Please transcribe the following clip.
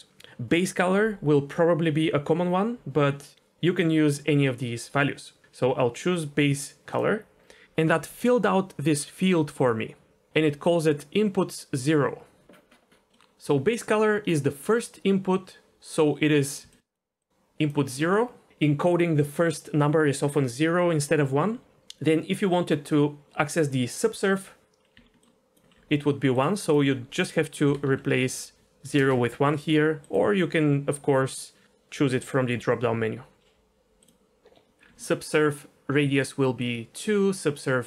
Base color will probably be a common one, but you can use any of these values. So I'll choose base color, and that filled out this field for me, and it calls it inputs 0. So base color is the first input, so it is input 0. Encoding the first number is often 0 instead of 1. Then if you wanted to access the subsurf, it would be 1, so you just have to replace 0 with 1 here, or you can, of course, choose it from the drop-down menu. Subsurf radius will be 2, subsurf